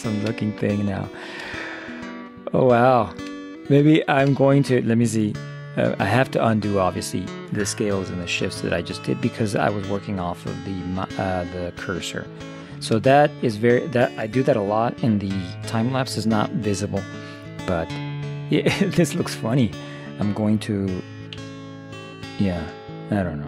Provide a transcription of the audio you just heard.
looking thing now. Oh wow. Maybe I'm going to, let me see. I have to undo obviously the scales and the shifts that I just did because I was working off of the cursor. So that is I do that a lot, and the time lapse is not visible, but yeah, this looks funny. I'm going to, yeah, I don't know.